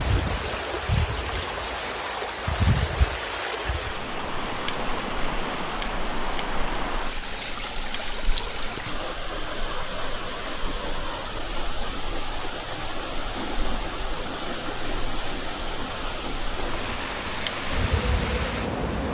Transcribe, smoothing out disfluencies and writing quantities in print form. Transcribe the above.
(no speech)